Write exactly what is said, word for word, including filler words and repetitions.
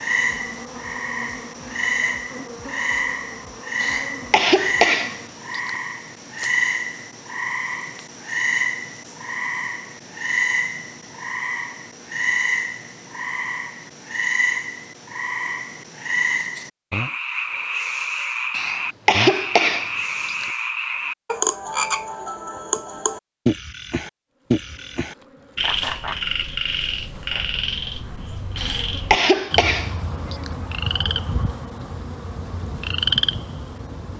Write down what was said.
(no speech)